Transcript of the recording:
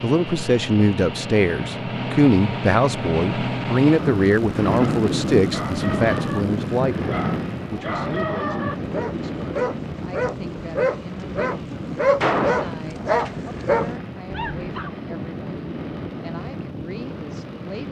The little procession moved upstairs, Cooney, the houseboy, bringing up the rear with an armful of sticks and some fat spoons of lightning, which was celebrated. I think better in the room. Besides, up there I am away from everybody, and I can read as late